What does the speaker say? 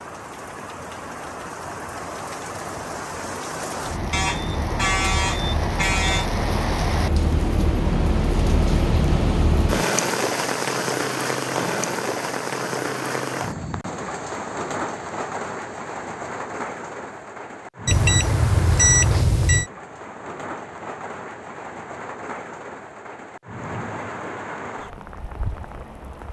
(no speech)